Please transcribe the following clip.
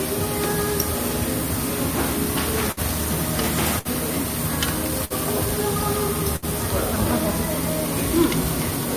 (no speech)